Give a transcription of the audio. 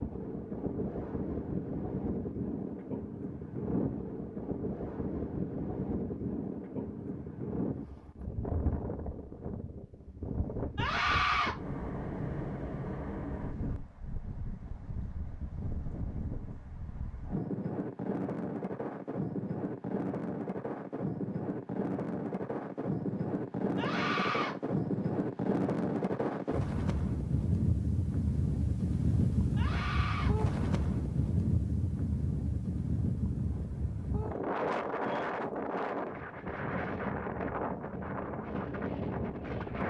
(no speech)